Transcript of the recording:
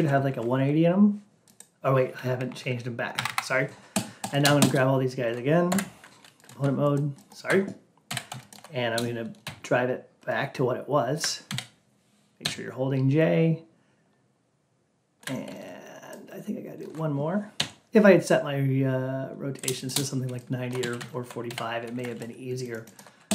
have like a 180 in them. Oh wait, I haven't changed them back, sorry. And now I'm gonna grab all these guys again, component mode, sorry. And I'm gonna drive it back to what it was. Make sure you're holding J. And I think I gotta do one more. If I had set my rotations to something like 90 or 45, it may have been easier.